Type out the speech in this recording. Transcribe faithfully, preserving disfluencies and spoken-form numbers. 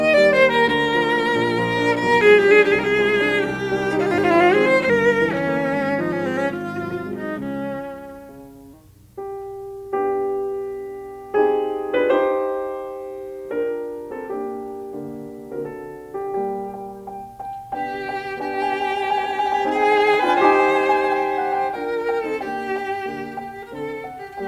(no speech)